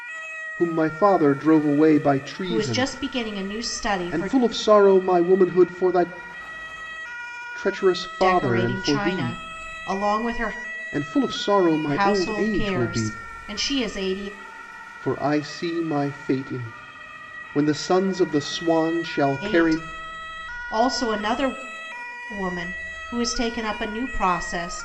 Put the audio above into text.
whom my father drove away by treason, who is just beginning a new study, and full of sorrow my womanhood for thy treacherous father and for China, thee, along with her and full of sorrow my old age cares, will be, and she is 80. For I see my fate in when the sons of the swan shall carry. Also another woman who has taken up a new process